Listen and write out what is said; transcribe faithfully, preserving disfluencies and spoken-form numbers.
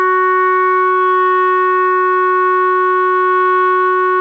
(no speech)